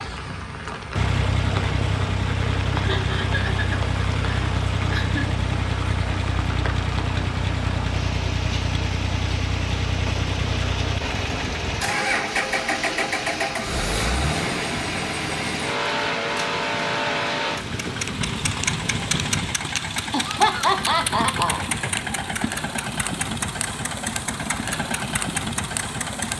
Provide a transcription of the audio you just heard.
(no speech)